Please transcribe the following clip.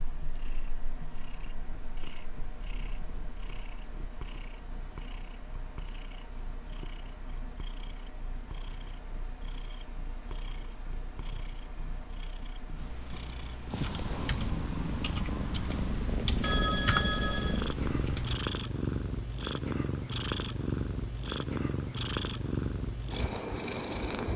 (no speech)